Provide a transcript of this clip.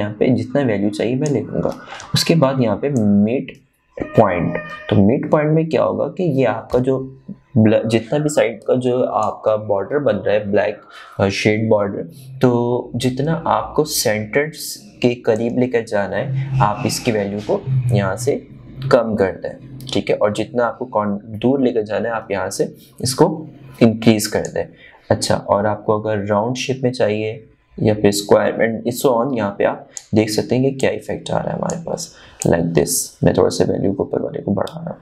यहाँ पे जितना वैल्यू चाहिए मैं ले लूँगा। उसके बाद यहाँ पे मिड पॉइंट, तो मिड पॉइंट में क्या होगा कि ये आपका जो जितना भी साइड का जो आपका बॉर्डर बन रहा है ब्लैक शेड बॉर्डर, तो जितना आपको सेंटर्स के करीब लेकर जाना है आप इसकी वैल्यू को यहाँ से कम कर दें, ठीक है। और जितना आपको दूर लेकर जाना है आप यहाँ से इसको इंक्रीज कर दें। अच्छा, और आपको अगर राउंड शेप में चाहिए या फिर स्क्वायर एंड इट्स ऑन, यहाँ पे आप देख सकते हैं कि क्या इफेक्ट आ रहा है हमारे पास, लाइक दिस। मैं थोड़ा सा वैल्यू को ऊपर वाले को बढ़ा रहा हूँ।